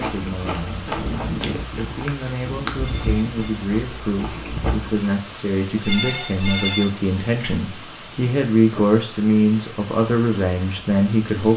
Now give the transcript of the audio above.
The being unable to obtain a degree of proof which was necessary to convict him of a guilty intention, he had recourse to means of other revenge than he could hope